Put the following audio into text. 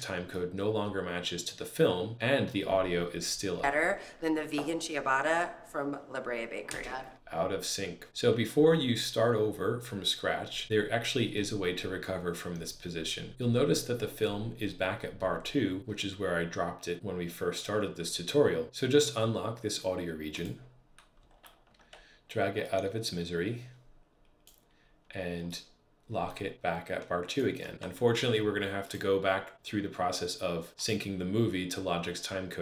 timecode no longer matches to the film and the audio is still better than the vegan ciabatta from La Brea Bakery. Out of sync. So before you start over from scratch, there actually is a way to recover from this position. You'll notice that the film is back at bar 2, which is where I dropped it when we first started this tutorial. So just unlock this audio region, drag it out of its misery, and lock it back at bar 2 again. Unfortunately, we're going to have to go back through the process of syncing the movie to Logic's timecode